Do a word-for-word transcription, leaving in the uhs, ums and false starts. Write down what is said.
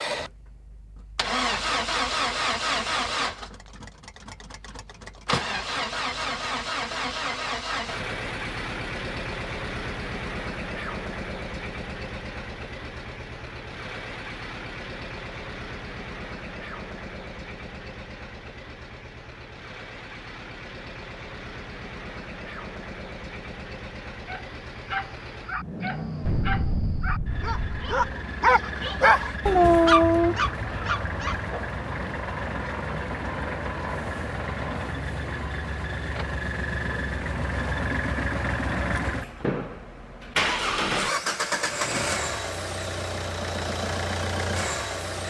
(no speech)